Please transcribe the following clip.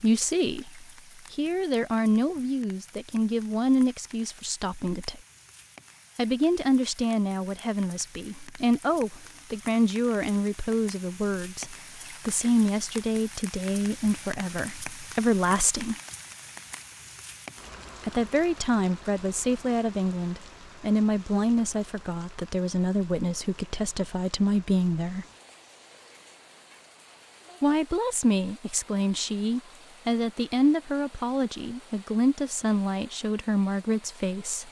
You see, here there are no views that can give one an excuse for stopping the tape. I begin to understand now what heaven must be, and oh, the grandeur and repose of the words, the same yesterday, today, and forever, everlasting. At that very time, Fred was safely out of England, and in my blindness I forgot that there was another witness who could testify to my being there. "Why, bless me!" exclaimed she, as at the end of her apology a glint of sunlight showed her Margaret's face,